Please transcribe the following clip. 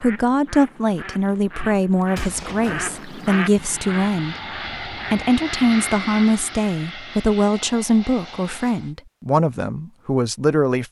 For God doth late and early pray more of his grace than gifts to lend, and entertains the harmless day with a well-chosen book or friend. One of them, who was literally